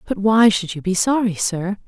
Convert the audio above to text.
But why should you be sorry, sir?